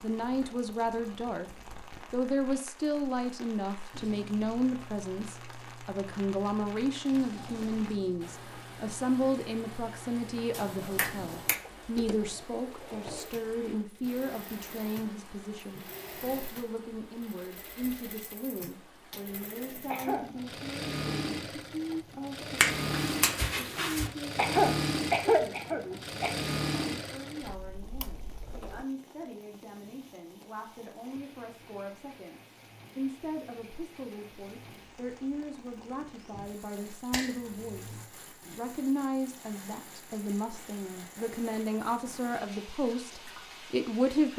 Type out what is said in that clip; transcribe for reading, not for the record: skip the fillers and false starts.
The night was rather dark, though there was still light enough to make known the presence of a conglomeration of human beings assembled in the proximity of the hotel. Neither spoke or stirred in fear of betraying his position. Both were looking inward into the saloon, where the mayor sound The unsteady examination lasted only for a score of seconds. Instead of a pistol report, their ears were gratified by the sound of a voice, recognized as that of the mustanger, the commanding officer of the post. It would have